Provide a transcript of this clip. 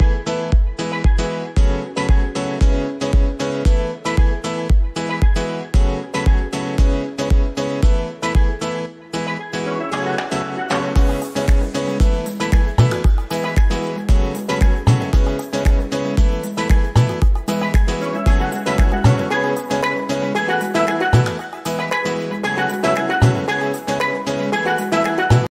(no speech)